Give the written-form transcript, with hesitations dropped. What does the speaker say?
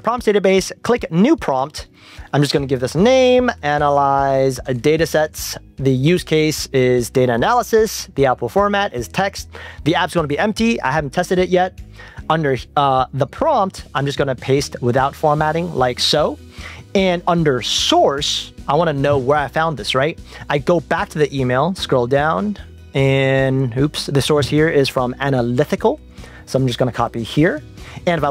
Prompts database, click new prompt. I'm just going to give this a name, analyze datasets. The use case is data analysis. The output format is text. The app's going to be empty. I haven't tested it yet. Under the prompt, I'm just going to paste without formatting like so. And under source, I want to know where I found this, right? I go back to the email, scroll down, and oops, the source here is from Analytical. So I'm just going to copy here. And if I